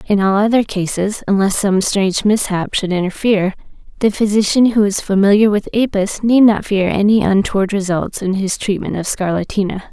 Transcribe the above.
In all other cases, unless some strange mishap should interfere, the physician who is familiar with APIS need not fear any untoward results in his treatment of scarlatina.